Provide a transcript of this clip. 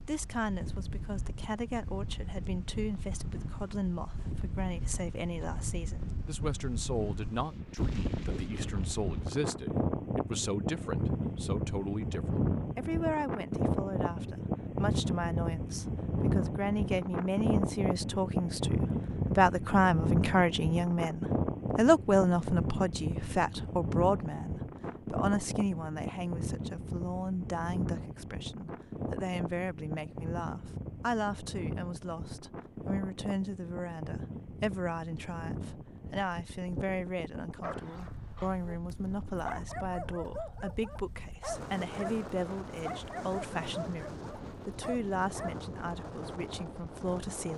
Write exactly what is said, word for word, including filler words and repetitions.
This kindness was because the Kattegat orchard had been too infested with codlin moth for Granny to save any last season. This western soul did not dream that the eastern soul existed. It was so different, so totally different. Everywhere I went he followed after, much to my annoyance, because Granny gave me many and serious talkings to about the crime of encouraging young men. They look well enough on a podgy, fat or broad man, but on a skinny one they hang with such a forlorn, dying duck expression that they invariably make me laugh. I laughed too and was lost, and we returned to the veranda, Everard in triumph, and I feeling very red and uncomfortable. The drawing room was monopolised by a door, a big bookcase, and a heavy beveled-edged, old-fashioned mirror, the two last mentioned articles reaching from floor to ceiling.